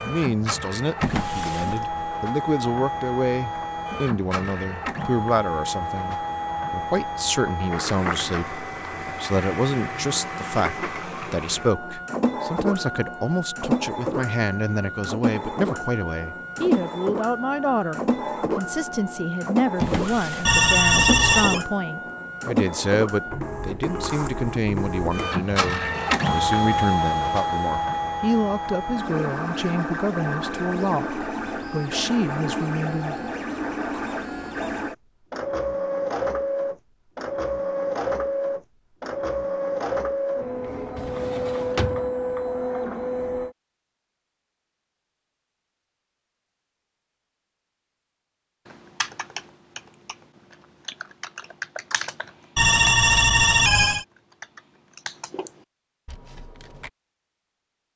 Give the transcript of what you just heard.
It means, doesn't it, he demanded, that liquids will work their way into one another, through a bladder or something. I'm quite certain he was sound asleep, so that it wasn't just the fact that he spoke. Sometimes I could almost touch it with my hand and then it goes away, but never quite away. He had ruled out my daughter. Consistency had never been one of the Baron's strong points. I did so, but they didn't seem to contain what he wanted to know. I soon returned them without remark. He locked up his girl and chained the governess to a rock, where she has remained.